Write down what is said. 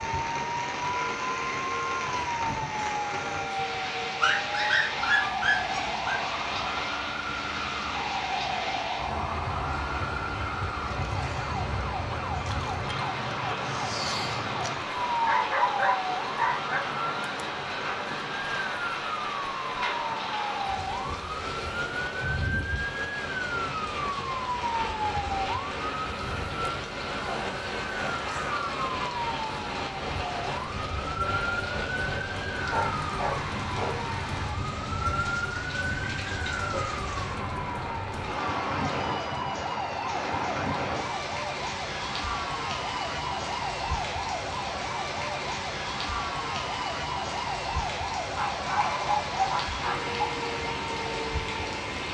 (no speech)